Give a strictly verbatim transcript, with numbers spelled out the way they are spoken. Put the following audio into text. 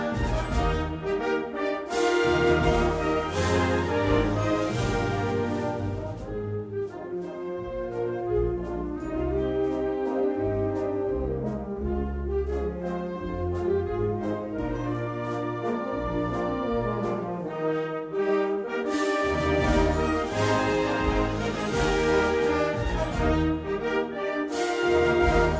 (no speech)